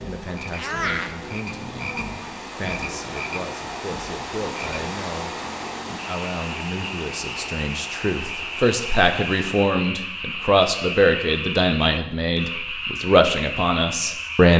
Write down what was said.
and the fantastic notion came to me. Fantasy it was, of course, it built, I know, around the nucleus of strange truth. First Pack had reformed, had crossed the barricade the dynamite had made, was rushing upon us. Ran